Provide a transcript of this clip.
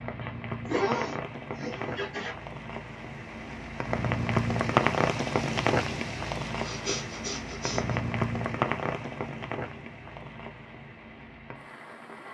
(no speech)